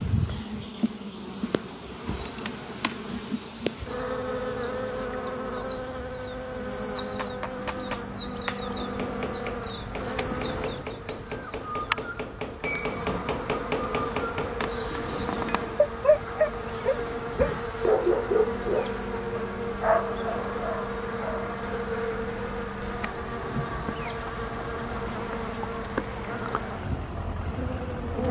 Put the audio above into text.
(no speech)